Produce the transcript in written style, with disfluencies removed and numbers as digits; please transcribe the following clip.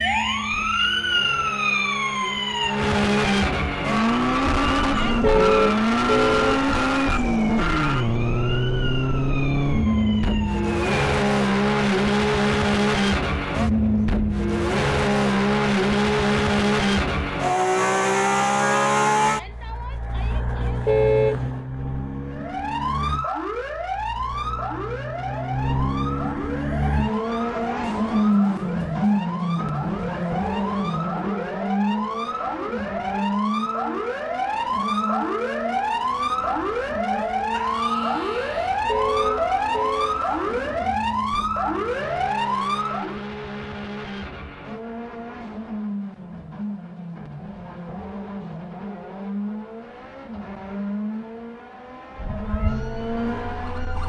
(no speech)